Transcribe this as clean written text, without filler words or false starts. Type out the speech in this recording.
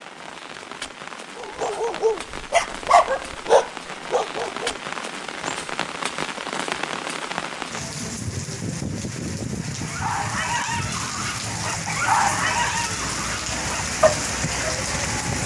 (no speech)